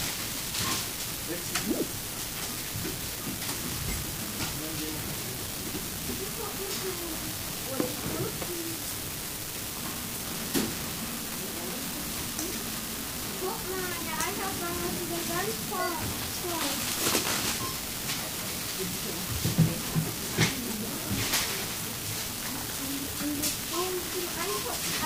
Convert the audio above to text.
(no speech)